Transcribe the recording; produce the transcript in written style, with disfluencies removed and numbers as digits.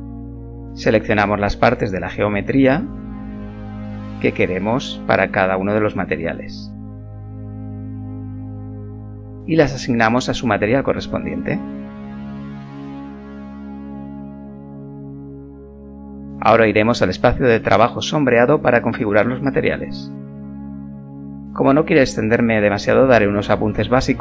Seleccionamos las partes de la geometría que queremos para cada uno de los materiales y las asignamos a su material correspondiente. Ahora iremos al espacio de trabajo sombreado para configurar los materiales. Como no quiero extenderme demasiado, daré unos apuntes básicos